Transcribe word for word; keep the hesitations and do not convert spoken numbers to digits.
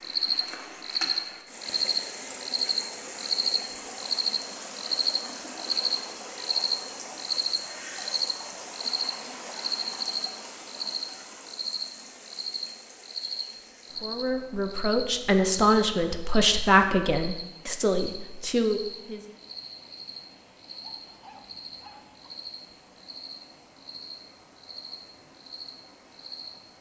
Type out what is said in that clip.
Horror, reproach, and astonishment pushed back again, hastily, to his